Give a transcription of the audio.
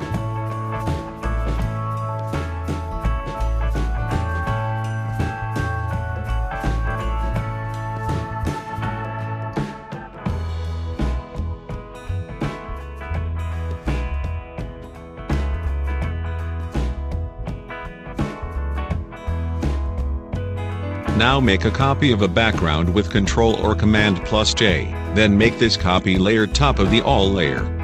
Now make a copy of a background with Ctrl or Command+J, then make this copy layer top of the all layer.